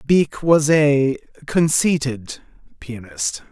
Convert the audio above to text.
Beek was a conceited pianist.